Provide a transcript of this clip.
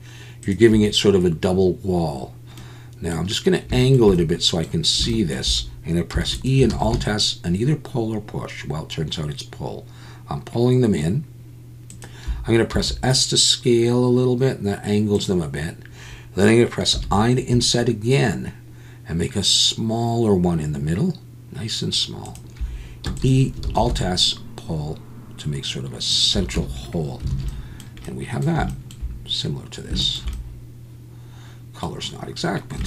You're giving it sort of a double wall. Now I'm just going to angle it a bit so I can see this. I'm going to press E and Alt-S and either pull or push. Well, it turns out it's pull. I'm pulling them in. I'm going to press S to scale a little bit, and that angles them a bit. Then I'm going to press I to inset again and make a smaller one in the middle, nice and small. E, Alt-S, pull to make sort of a central hole. And we have that, similar to this. Color's not exact, but